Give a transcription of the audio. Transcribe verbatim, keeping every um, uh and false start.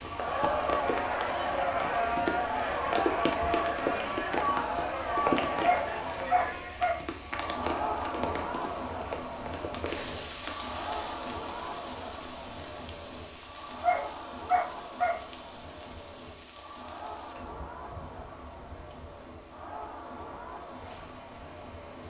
(no speech)